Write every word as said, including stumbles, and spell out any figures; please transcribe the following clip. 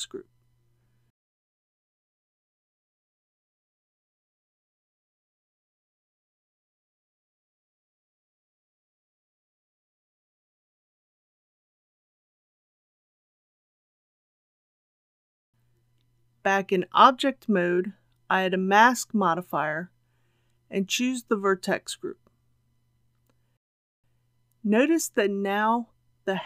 group. Back in object mode, I add a mask modifier and choose the vertex group. Notice that now the